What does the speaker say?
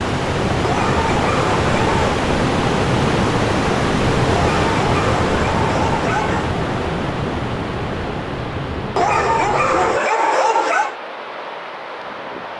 (no speech)